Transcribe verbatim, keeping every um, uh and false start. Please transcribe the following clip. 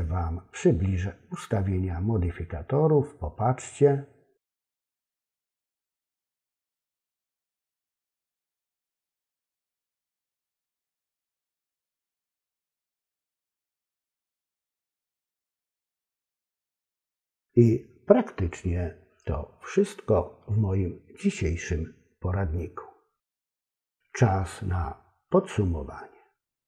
Wam przybliżę ustawienia modyfikatorów. Popatrzcie. I praktycznie to wszystko w moim dzisiejszym poradniku. Czas na podsumowanie.